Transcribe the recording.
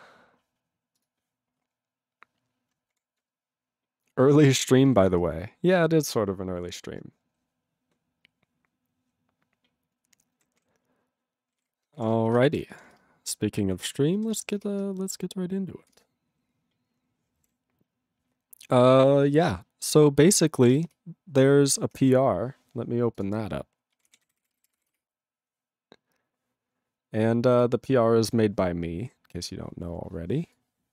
Early stream, by the way. Yeah, it is sort of an early stream. Alrighty. Speaking of stream, let's get right into it. Yeah. So basically, there's a PR. Let me open that up. And the PR is made by me, in case you don't know already.